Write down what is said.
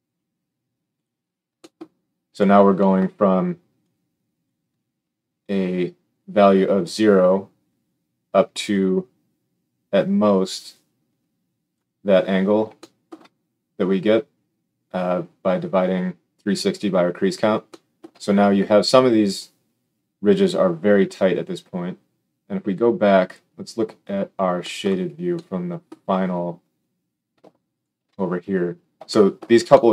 So now we're going from a value of 0 up to, at most, that angle that we get by dividing 360 by our crease count. So now you have some of these ridges are very tight at this point. And if we go back, let's look at our shaded view from the final over here. So these couple